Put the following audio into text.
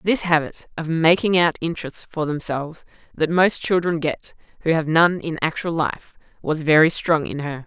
This habit of making out interests for themselves that most children get who have none in actual life was very strong in her.